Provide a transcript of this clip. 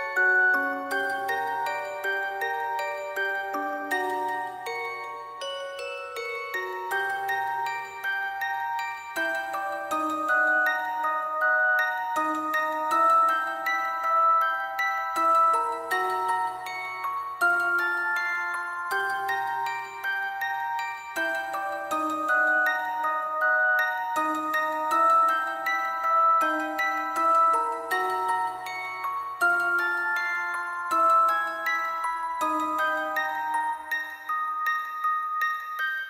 (no speech)